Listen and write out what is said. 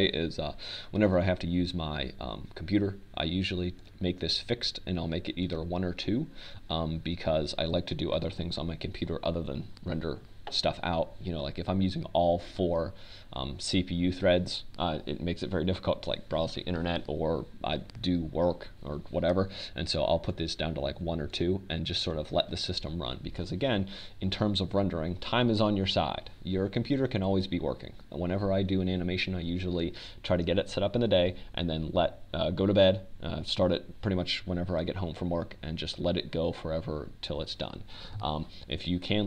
is whenever I have to use my computer, I usually make this fixed, and I'll make it either 1 or 2 because I like to do other things on my computer other than render stuff out. You know, like if I'm using all 4 CPU threads, it makes it very difficult to like browse the internet or do work or whatever, and so I'll put this down to like 1 or 2 and just sort of let the system run, because again, in terms of rendering, time is on your side. Your computer can always be working. Whenever I do an animation, I usually try to get it set up in the day and then go to bed, start it pretty much whenever I get home from work, and just let it go forever till it's done. If you can